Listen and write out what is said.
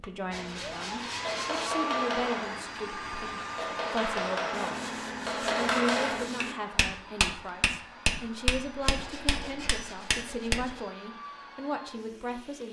to join in this one. Let's simply relevance to fighting over Rome, and Juliet would not have her any price, and she was obliged to content herself with sitting by Forney and watching with breathless